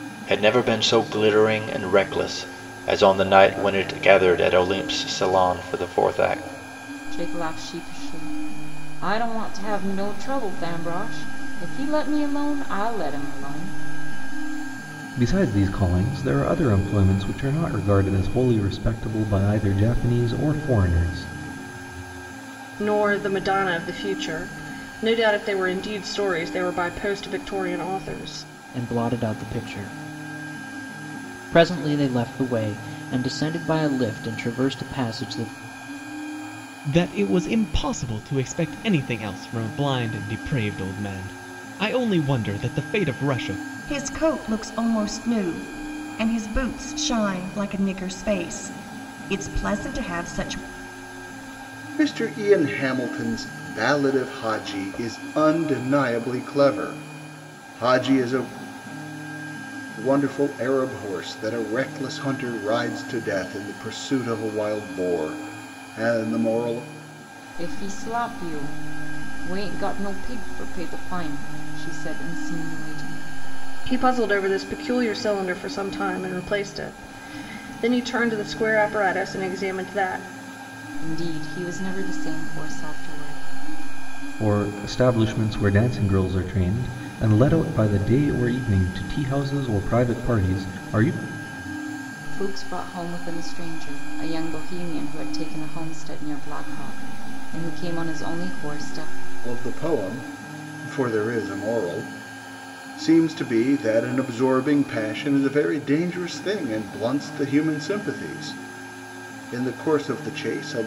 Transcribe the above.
had never been so glittering and reckless as on the night when it gathered at Olympe's salon for the 4th act. Jake laughed sheepishly. I don't want to have no trouble, Fambroche. If he let me alone, I'll let him alone. Besides these callings, there are other employments which are not regarded as wholly respectable by either Japanese or foreigners. Nor the Madonna of the future. No doubt if they were indeed stories, they were by post-Victorian authors. And blotted out the picture. Presently they left the way, and descended by a lift and traversed a passage that it was impossible to expect anything else from a blind and depraved old man. I only wonder that the fate of Russia... His coat looks almost new, and his boots shine like a nigger's face. It's pleasant to have such... Mr. Ian Hamilton's Ballad of Hadji is undeniably clever. Hadji is a wonderful Arab horse that a reckless hunter rides to death in the pursuit of a wild boar. And the moral? If he slap you, we ain't got no pig for pay the fine, she said insinuatingly. He puzzled over this peculiar cylinder for some time and replaced it. Then he turned to the square apparatus and examined that. Indeed, he was never the same horse afterward. Or establishments where dancing girls are trained and let out by the day or evening to tea houses or private parties, are you? Fuchs brought home with him a stranger, a young bohemian who had taken a homestead near Blackhawk, and who came on his only horse to... Of the poem, for there is a moral, seems to be that an absorbing passion is a very dangerous thing and blunts the human sympathies. In the course of the chase, a